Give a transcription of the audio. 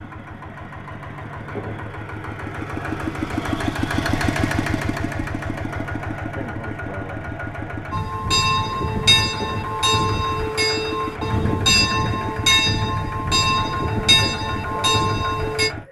(no speech)